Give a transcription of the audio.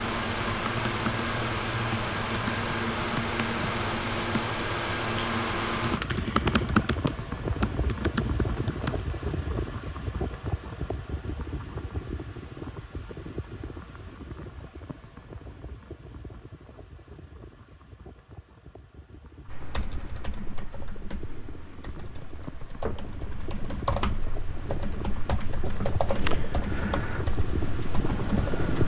(no speech)